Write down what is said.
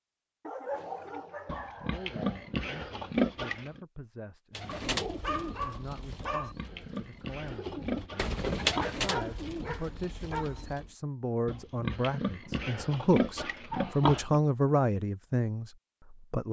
Older, who has never possessed an estate, is not responsible for the calamities of another. 5. The partition were attached some boards on brackets and some hooks, from which hung a variety of things. But